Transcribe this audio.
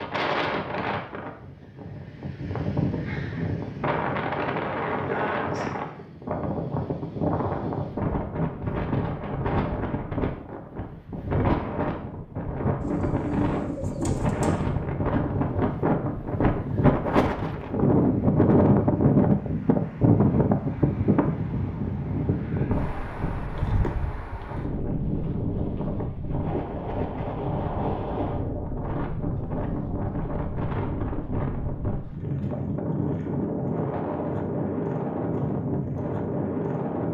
(no speech)